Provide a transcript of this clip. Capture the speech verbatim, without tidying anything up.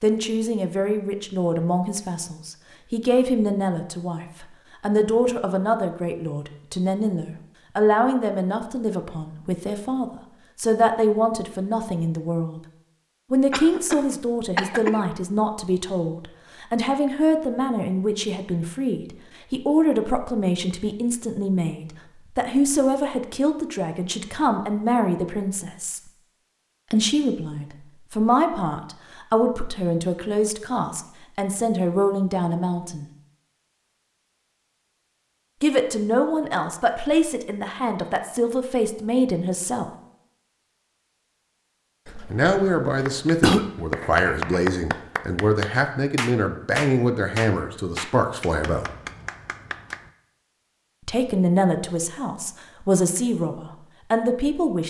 Then choosing a very rich lord among his vassals, he gave him Nanela to wife, and the daughter of another great lord to Nanilo, allowing them enough to live upon with their father, so that they wanted for nothing in the world. When the king saw his daughter, his delight is not to be told, and having heard the manner in which she had been freed, he ordered a proclamation to be instantly made, that whosoever had killed the dragon should come and marry the princess. And she replied, "For my part, I would put her into a closed cask and send her rolling down a mountain." "Give it to no one else, but place it in the hand of that silver-faced maiden herself." And now we are by the smithy, where the fire is blazing, and where the half-naked men are banging with their hammers till the sparks fly about. Taken Nanela to his house was a sea robber, and the people wished